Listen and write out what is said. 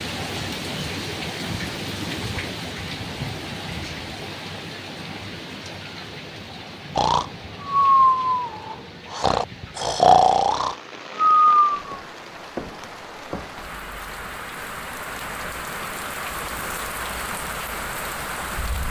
(no speech)